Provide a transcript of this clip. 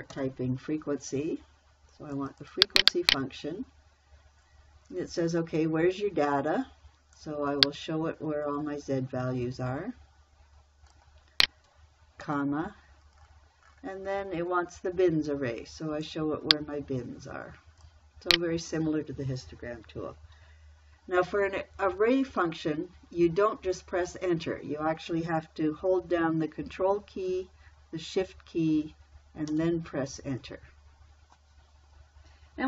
typing frequency. So I want the frequency function. It says, okay, where's your data? So I will show it where all my Z values are, comma, and then it wants the bins array. So I show it where my bins are. So very similar to the histogram tool. Now for an array function, you don't just press enter. You actually have to hold down the control key, the shift key, and then press enter.